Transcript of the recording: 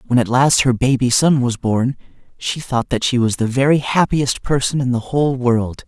When at last her baby son was born, she thought that she was the very happiest person in the whole world.